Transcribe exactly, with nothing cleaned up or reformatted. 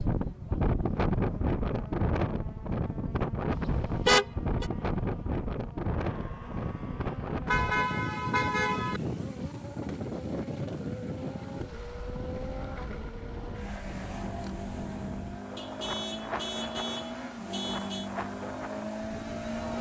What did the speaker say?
(no speech)